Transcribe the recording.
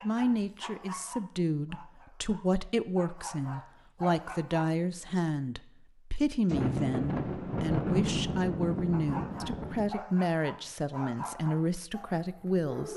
My nature is subdued to what it works in, like the dyer's hand. Pity me, then, and wish I were renewed. Aristocratic marriage settlements and aristocratic wills